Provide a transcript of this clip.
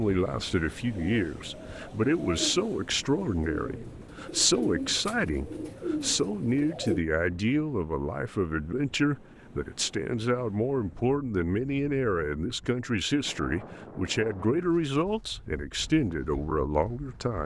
only lasted a few years, but it was so extraordinary, so exciting, so near to the ideal of a life of adventure that it stands out more important than many an era in this country's history which had greater results and extended over a longer time.